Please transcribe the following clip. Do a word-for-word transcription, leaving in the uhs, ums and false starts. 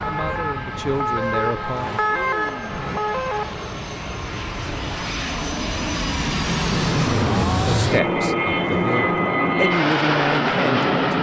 The mother and the children thereupon. The steps up the hill. Any little man can do it.